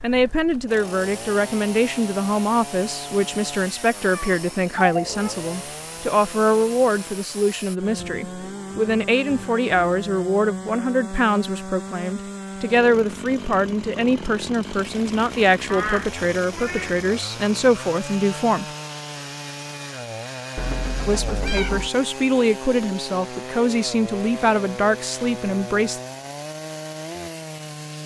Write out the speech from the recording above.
and they appended to their verdict a recommendation to the Home Office, which Mr. Inspector appeared to think highly sensible, to offer a reward for the solution of the mystery. Within 8 and 40 hours, a reward of £100 was proclaimed, together with a free pardon to any person or persons not the actual perpetrator or perpetrators, and so forth in due form. Wisp of Paper so speedily acquitted himself that Cozy seemed to leap out of a dark sleep and embrace